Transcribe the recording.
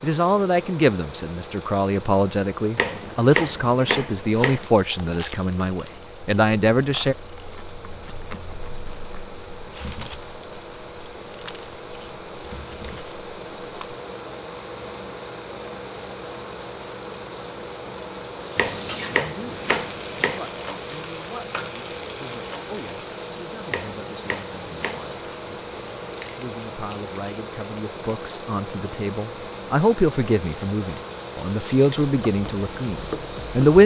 "It is all that I can give them," said Mr. Crawley apologetically. "A little scholarship is the only fortune that has come in my way, and I endeavored to share." Moving a pile of ragged, covered with books onto the table. "I hope you'll forgive me for moving," and the fields were beginning to look green, and the wind